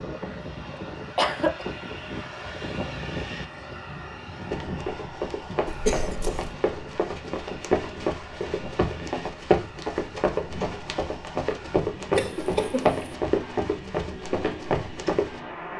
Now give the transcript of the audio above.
(no speech)